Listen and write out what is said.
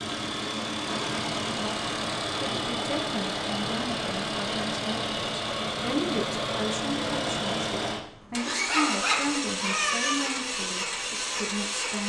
Could not stand